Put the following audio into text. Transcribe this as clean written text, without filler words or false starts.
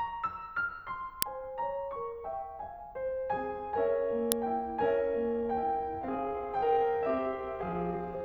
(no speech)